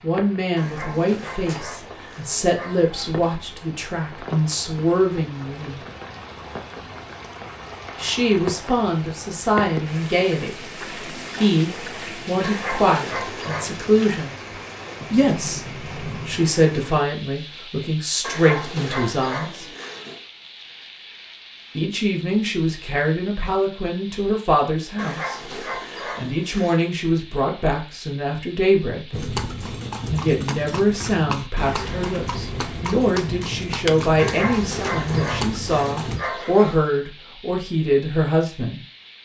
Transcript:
One man with white face and set lips watched the track unswervingly. She was fond of society and gaiety. He wanted quiet and seclusion. "Yes," she said defiantly, looking straight into his eyes. Each evening she was carried in a palanquin to her father's house, and each morning she was brought back soon after daybreak, and yet never a sound passed her lips, nor did she show by any sign that she saw or heard or heeded her husband.